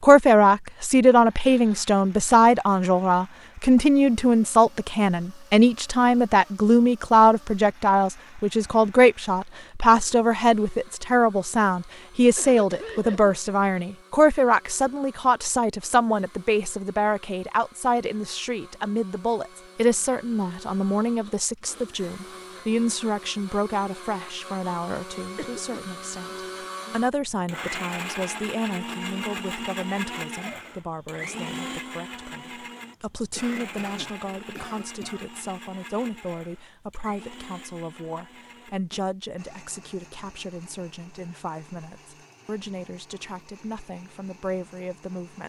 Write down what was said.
Courfeyrac, seated on a paving stone beside Enjolras, continued to insult the cannon, and each time that gloomy cloud of projectiles, which is called grape-shot, passed overhead with its terrible sound, he assailed it with a burst of irony. Courfeyrac suddenly caught sight of someone at the base of the barricade, outside in the street, amid the bullets. It is certain that, on the morning of the 6th of June, the insurrection broke out afresh for an hour or two, to a certain extent. Another sign of the times was the anarchy mingled with governmentalism, the barbarous name of the correct party. A platoon of the National Guard would constitute itself on its own authority a private council of war, and judge and execute a captured insurgent in 5 minutes. Originators detracted nothing from the bravery of the movement.